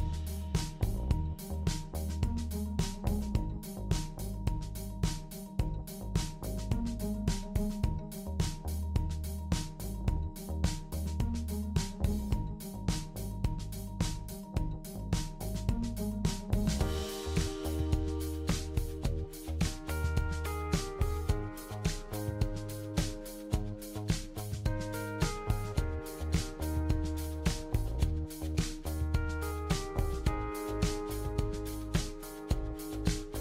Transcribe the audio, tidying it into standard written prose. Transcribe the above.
(no speech)